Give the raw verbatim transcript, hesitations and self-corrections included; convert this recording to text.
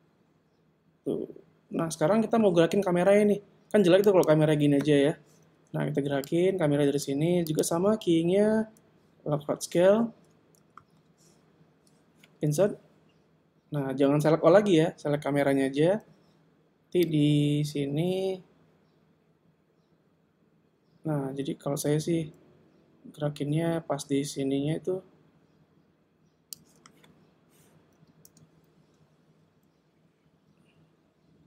Tuh. Nah, sekarang kita mau gerakin kamera ini. Kan jelek itu kalau kamera gini aja ya. Nah, kita gerakin kamera dari sini. Juga sama keyingnya lockout scale. Insert. Nah, jangan select all lagi ya. Select kameranya aja. Nanti di sini. Nah, jadi kalau saya sih gerakinnya pas di sininya itu.